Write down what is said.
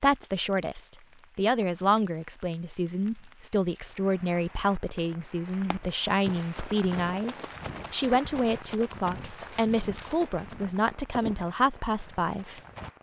"That's the shortest. The other is longer," explained Susan, still the extraordinary, palpitating Susan, with the shining, pleading eyes. She went away at 2 o'clock, and Mrs. Colebrook was not to come until 5:30.